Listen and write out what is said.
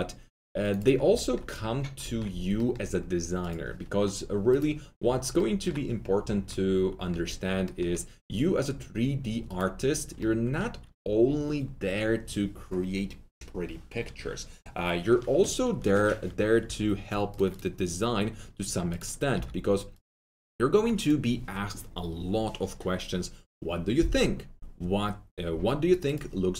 they also come to you as a designer, because really what's going to be important to understand is you as a 3D artist, you're not only there to create pretty pictures. You're also there to help with the design to some extent, because you're going to be asked a lot of questions. What do you think? What do you think looks